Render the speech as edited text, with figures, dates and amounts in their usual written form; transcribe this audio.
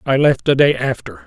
I left the day after.